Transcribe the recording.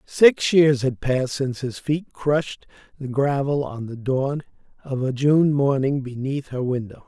6 years had passed since his feet crushed the gravel on the dawn of a June morning beneath her window.